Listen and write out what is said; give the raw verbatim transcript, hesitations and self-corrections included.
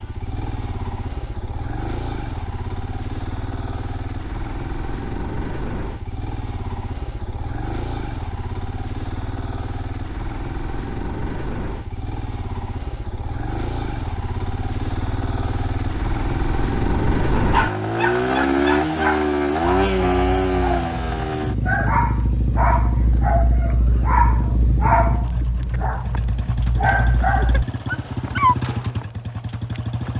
(no speech)